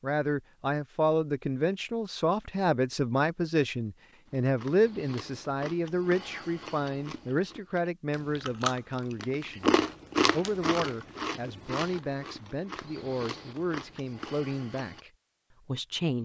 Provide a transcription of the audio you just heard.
Rather, I have followed the conventional soft habits of my position, and have lived in the society of the rich, refined, aristocratic members of my congregation. Over the water, as brawny backs bent to the oars, the words came floating back. Was changed